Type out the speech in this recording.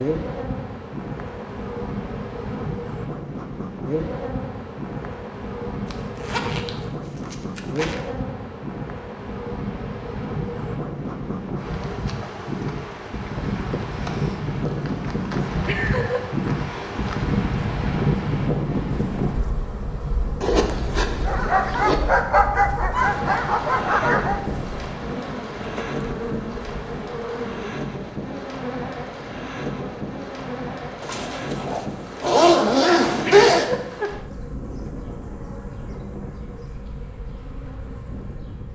Bien, bien, bien.